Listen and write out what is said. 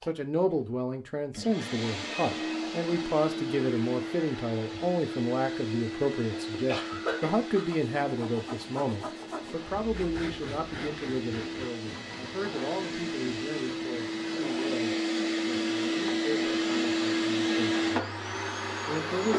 Such a noble dwelling transcends the word hut, and we pause to give it a more fitting title only from lack of the appropriate suggestion. The hut could be inhabited at this moment, but probably we shall not begin to live in it for a week. I've heard that all the people who journeyed for when